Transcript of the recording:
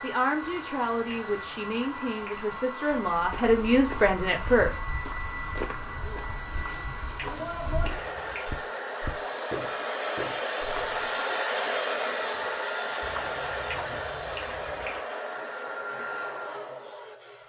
The armed neutrality which she maintained with her sister-in-law had amused Brandon at first.